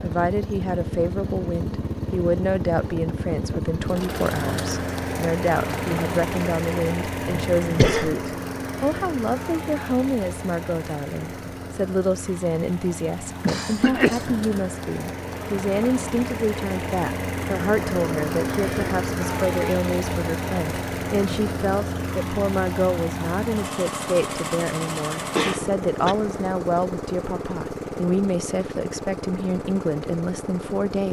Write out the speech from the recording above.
Provided he had a favorable wind, he would no doubt be in France within 24 hours. No doubt he had reckoned on the wind and chosen his route. "Oh, how lovely your home is, Margot, darling," said little Suzanne enthusiastically, "and how happy you must be." Suzanne instinctively turned back. Her heart told her that here perhaps was further ill news for her friend, and she felt that poor Margot was not in a fit state to bear any more. She said that all is now well with dear papa, and we may safely expect him here in England in less than 4 days.